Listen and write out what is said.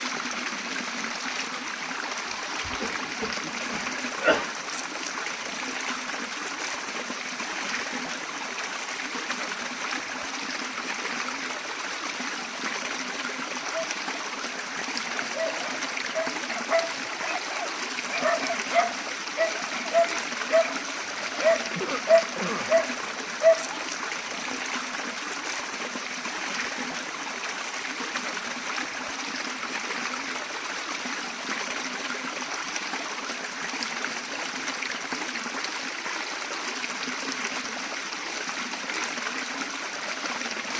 (no speech)